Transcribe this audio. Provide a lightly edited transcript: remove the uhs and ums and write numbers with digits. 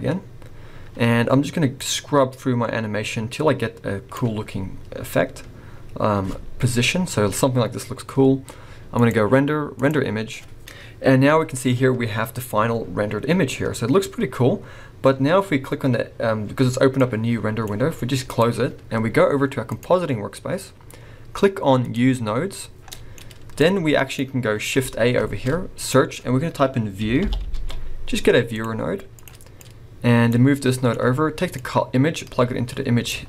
again. And I'm just going to scrub through my animation till I get a cool looking effect. Position, so something like this looks cool. I'm going to go render image. And now we can see here we have the final rendered image here. So it looks pretty cool. But now if we click on the, because it's opened up a new render window, if we just close it and we go over to our compositing workspace, click on use nodes, then we actually can go Shift A over here, search, and we're going to type in view, just get a viewer node, and move this node over, take the image, plug it into the image